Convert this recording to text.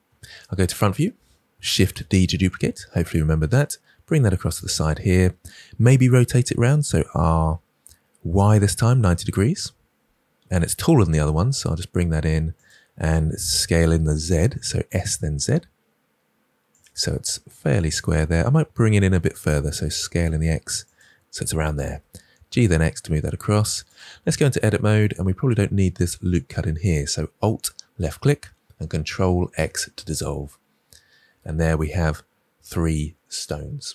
I'll go to front view, Shift D to duplicate. Hopefully you remember that. Bring that across to the side here. Maybe rotate it round, so RY this time, 90 degrees. And it's taller than the other one, so I'll just bring that in and scale in the Z, so S then Z. So it's fairly square there. I might bring it in a bit further, so scale in the X, so it's around there. G then X to move that across. Let's go into edit mode, and we probably don't need this loop cut in here, so Alt, left click, and Control X to dissolve. And there we have 3 stones.